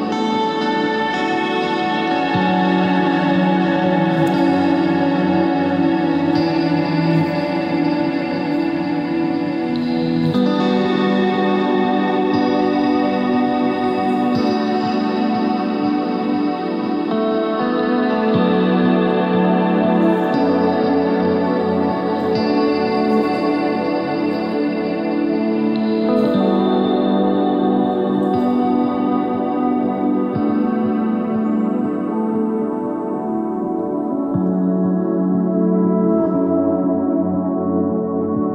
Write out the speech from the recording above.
(no speech)